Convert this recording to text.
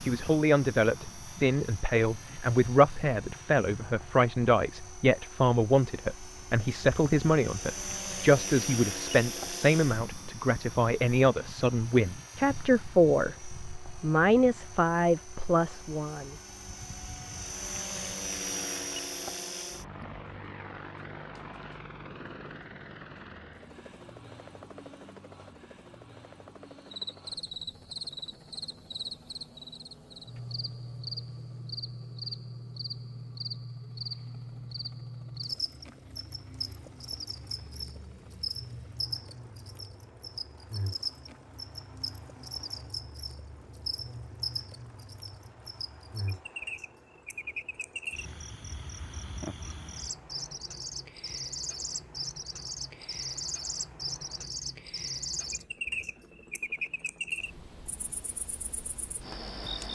She was wholly undeveloped, thin and pale, and with rough hair that fell over her frightened eyes, yet Farmer wanted her, and he settled his money on her, just as he would have spent the same amount to gratify any other sudden whim. Chapter 4. -5 + 1.